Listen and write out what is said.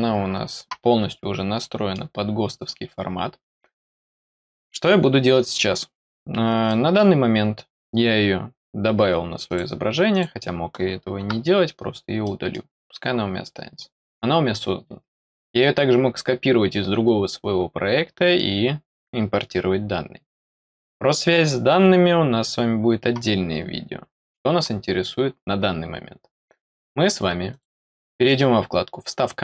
Она у нас полностью уже настроена под ГОСТовский формат. Что я буду делать сейчас? На данный момент я ее добавил на свое изображение, хотя мог и этого не делать, просто ее удалю. Пускай она у меня останется. Она у меня создана. Я ее также мог скопировать из другого своего проекта и импортировать данные. Про связь с данными у нас с вами будет отдельное видео. Что нас интересует на данный момент? Мы с вами перейдем во вкладку «Вставка».